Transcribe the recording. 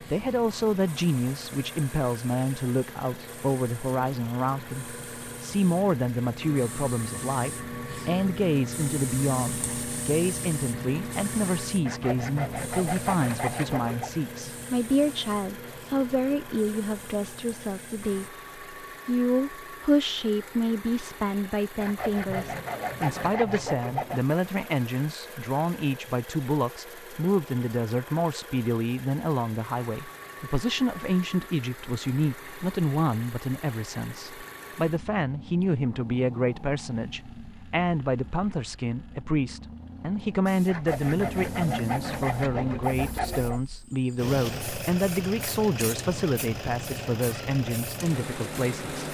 They had also that genius which impels man to look out over the horizon around him, see more than the material problems of life, and gaze into the beyond, gaze intently and never cease gazing till he finds what his mind seeks. My dear child, how very ill you have dressed yourself today. You, whose shape may be spanned by 10 fingers. In spite of the sand, the military engines, drawn each by 2 bullocks, moved in the desert more speedily than along the highway. The position of ancient Egypt was unique, not in one, but in every sense. By the fan, he knew him to be a great personage, and by the panther skin, a priest. And he commanded that the military engines for hurling great stones leave the road, and that the Greek soldiers facilitate passage for those engines in difficult places.